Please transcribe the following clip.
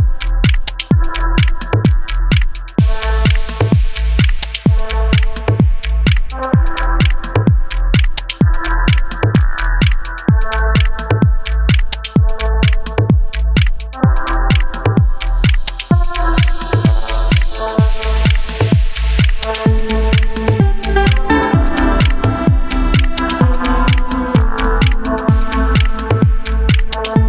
(no speech)